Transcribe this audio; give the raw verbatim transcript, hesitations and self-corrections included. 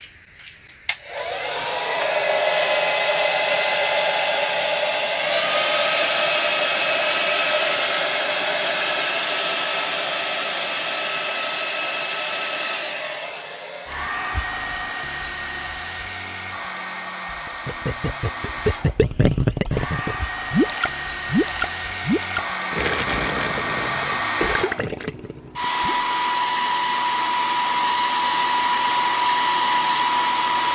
(no speech)